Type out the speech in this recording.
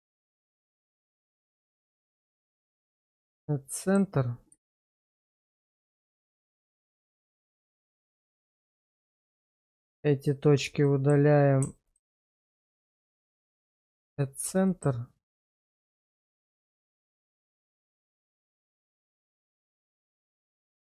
Центр. Эти точки удаляем. Это центр.